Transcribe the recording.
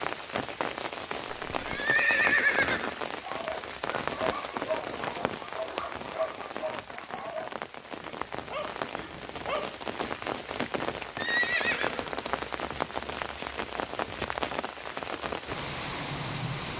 (no speech)